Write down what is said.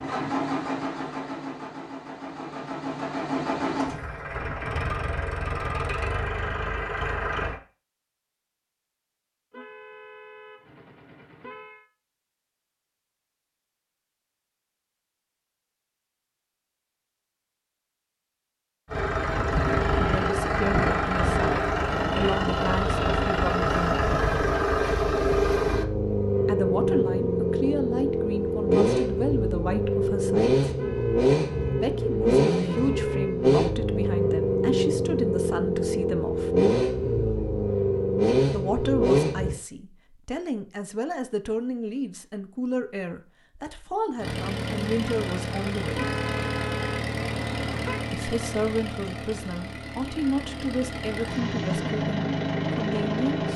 At the waterline, a clear light green contrasted well with the white of her sides. Becky moved a huge frame, locked it behind them, as she stood in the sun to see them off. The water was icy, telling, as well as the turning leaves and cooler air, that fall had come and winter was on the way. If his servant was a prisoner, ought he not to risk everything to rescue him from the Indians?